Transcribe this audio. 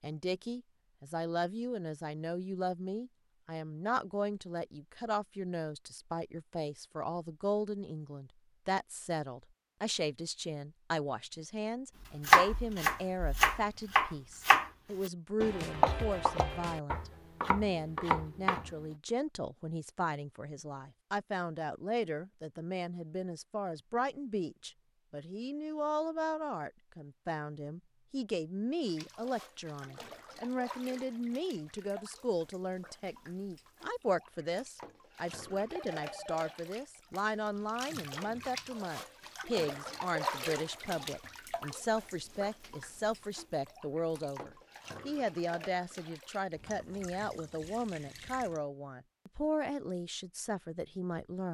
And Dickie, as I love you and as I know you love me, I am not going to let you cut off your nose to spite your face for all the gold in England. That's settled." I shaved his chin, I washed his hands, and gave him an air of fatted peace. It was brutal and coarse and violent, the man being naturally gentle when he's fighting for his life. I found out later that the man had been as far as Brighton Beach, but he knew all about art, confound him. He gave me a lecture on it and recommended me to go to school to learn technique. I've worked for this. I've sweated and I've starved for this, line on line and month after month. Pigs aren't the British public, and self-respect is self-respect the world over. He had the audacity to try to cut me out with a woman at Cairo once. The poor at least should suffer that he might learn.